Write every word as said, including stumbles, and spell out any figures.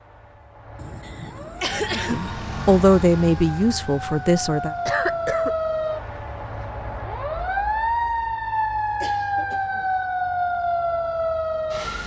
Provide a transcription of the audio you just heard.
although they may be useful for this or that.